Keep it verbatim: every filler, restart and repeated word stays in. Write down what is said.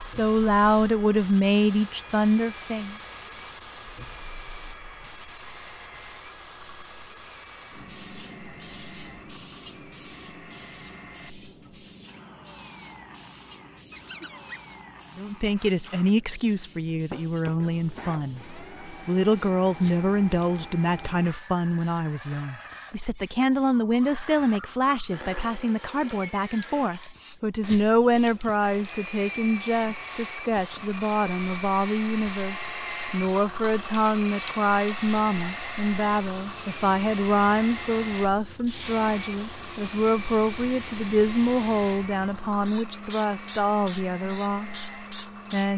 so loud it would have made each thunder faint. I don't think it is any excuse for you that you were only in fun. Little girls never indulged in that kind of fun when I was young. We set the candle on the windowsill and make flashes by passing the cardboard back and forth. For it is no enterprise to take in jest to sketch the bottom of all the universe, nor for a tongue that cries mama and babbo. If I had rhymes both rough and stridulous, as were appropriate to the dismal hole down upon which thrust all the other rocks, and